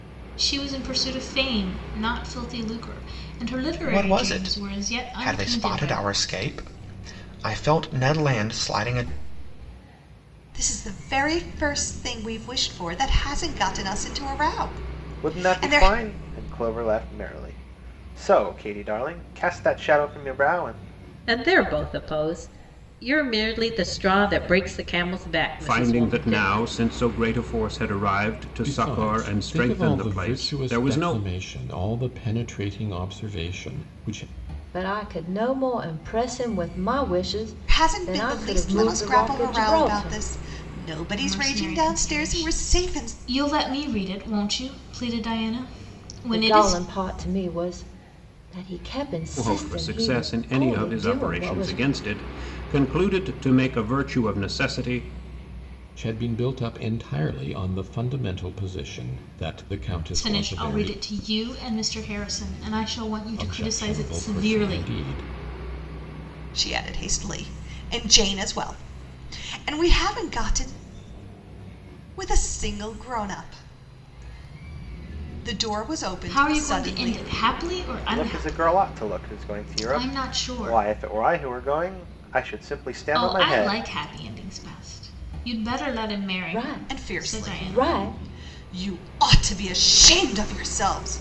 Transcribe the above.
She was in pursuit of fame, not filthy lucre, and her literary dreams were as yet uncondemned. Had they spotted our escape? I felt Ned Land sliding a... This is the very first thing we've wished for that hasn't gotten us into a row. Wouldn't that be fine? And Clover laughed merrily. So, Katie darling, cast that shadow from your brow and they're both opposed. You're merely the straw that breaks the camel's back, Mrs. Finding that now, since so great a force had arrived to succor and strengthen the place, there was no... all the penetrating observation, which... But I could no more impress him with my wishes hasn't been the least little scrap or row about this. Nobody's raging downstairs and we're safe and... You'll let me read it, won't you? Pleaded Diana. The galling part to me was that he kept insisting for success in any of his operations against it, concluded to make a virtue of necessity, which had been built up entirely on the fundamental position that the Countess was I'll read it to you and Mr. Harrison, and I shall want you to criticize it severely. Indeed. She added hastily, and Jane as well. And we haven't got it with a single grown-up. The door was opened. How are you going to end it? Happily or unhappily? Look as a girl ought to look who's going to Europe. I'm not sure. Why, if it were I who were going, I should simply stand on my head. I like happy endings best. You'd better let him marry. Right. And fiercely. Said Diana. Right. You ought to be ashamed of yourselves.